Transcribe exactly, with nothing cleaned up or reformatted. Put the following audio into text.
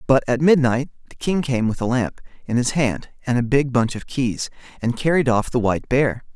But at midnight the king came with a lamp in his hand and a big bunch of keys, and carried off the white bear.